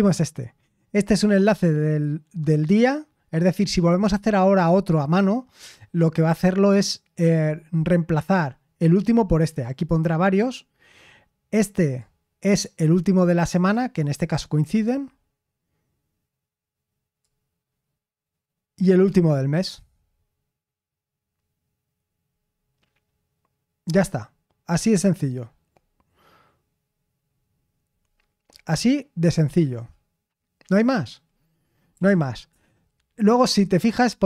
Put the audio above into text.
es este. Este es un enlace del día, es decir, si volvemos a hacer ahora otro a mano, lo que va a hacerlo es reemplazar el último por este. Aquí pondrá varios. Este es el último de la semana, que en este caso coinciden. Y el último del mes. Ya está. Así de sencillo. Así de sencillo. No hay más. No hay más. Luego, si te fijas...